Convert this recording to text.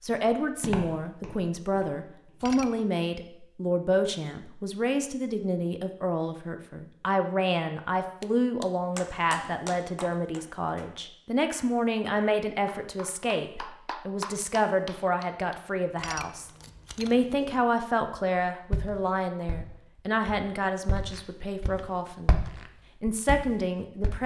Sir Edward Seymour, the Queen's brother, formerly made Lord Beauchamp, was raised to the dignity of Earl of Hertford. I flew along the path that led to Dermody's cottage. The next morning I made an effort to escape. It was discovered before I had got free of the house. You may think how I felt, Clara, with her lying there, and I hadn't got as much as would pay for a coffin. In seconding the